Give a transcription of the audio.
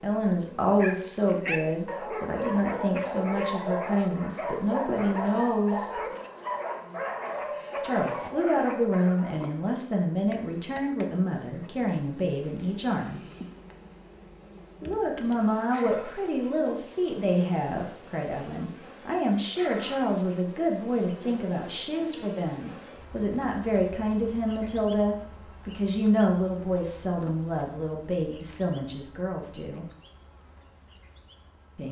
Ellen is always so good, that I did not think so much of her kindness, but nobody knows." Charles flew out of the room, and in less than a minute returned with a mother carrying a babe in each arm. "Look, mamma, what pretty little feet they have!" cried Ellen. "I am sure Charles was a good boy to think about shoes for them. Was it not very kind of him, Matilda? Because you know little boys seldom love little babies so much as girls do."